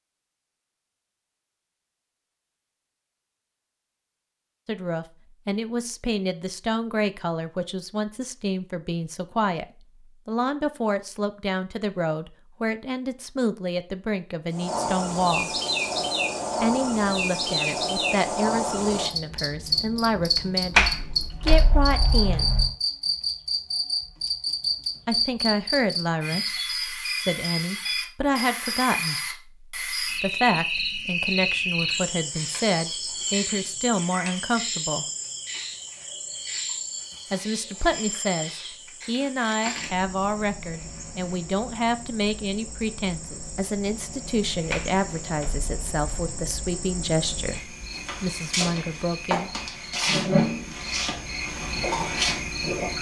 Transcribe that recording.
Roof, and it was painted the stone gray color which was once esteemed for being so quiet. The lawn before it sloped down to the road, where it ended smoothly at the brink of a neat stone wall. Annie now looked at it with that irresolution of hers, and Lyra commanded, "Get right in." "I think I heard, Lyra," said Annie, "but I had forgotten." The fact, in connection with what had been said, made her still more uncomfortable. "As Mr. Putney says, he and I have our record, and we don't have to make any pretenses. As an institution, it advertises itself with the sweeping gesture," Mrs. Munger broke in.